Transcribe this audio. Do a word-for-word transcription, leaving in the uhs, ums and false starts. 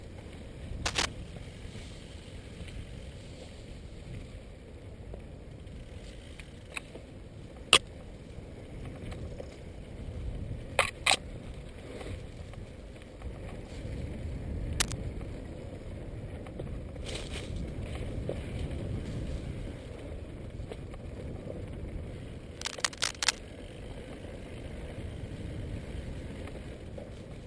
(no speech)